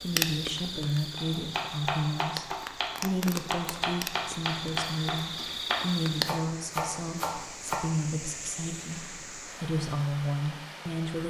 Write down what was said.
the shepherd hath waited upon us. He may be the first weeks in the first meeting. He may be Eros himself, sipping of its excitement. It was all one. Man's